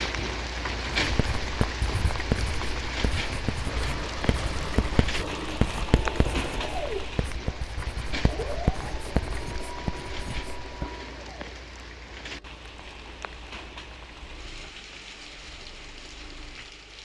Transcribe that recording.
(no speech)